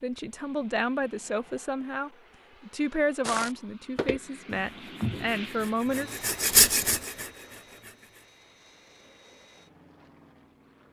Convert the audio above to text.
Then she tumbled down by the sofa somehow. The two pairs of arms and the two faces met, and for a moment or